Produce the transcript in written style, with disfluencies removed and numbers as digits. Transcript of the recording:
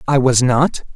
I was not.